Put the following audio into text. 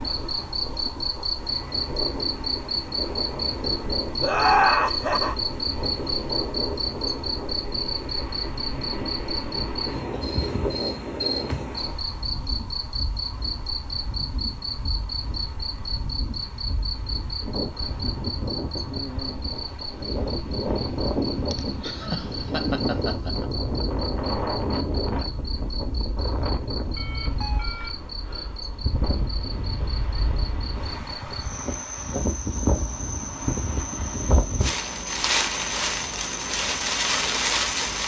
(no speech)